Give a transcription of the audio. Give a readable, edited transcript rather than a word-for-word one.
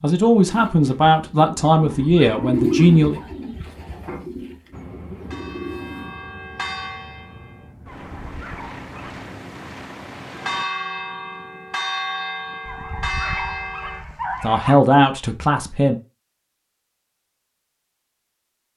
as it always happens about that time of the year when the genial... are held out to clasp him.